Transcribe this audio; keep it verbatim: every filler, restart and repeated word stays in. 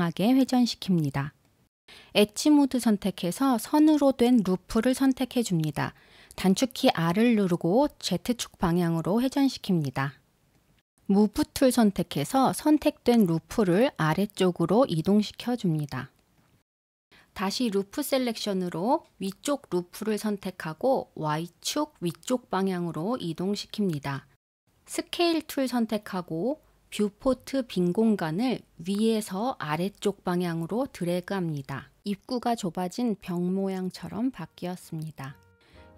하게 회전시킵니다. 엣지 모드 선택해서 선으로 된 루프를 선택해 줍니다. 단축키 R을 누르고 Z축 방향으로 회전시킵니다. 무브 툴 선택해서 선택된 루프를 아래쪽으로 이동시켜 줍니다. 다시 루프 셀렉션으로 위쪽 루프를 선택하고 Y축 위쪽 방향으로 이동시킵니다. 스케일 툴 선택하고 뷰포트 빈 공간을 위에서 아래쪽 방향으로 드래그합니다. 입구가 좁아진 벽 모양처럼 바뀌었습니다.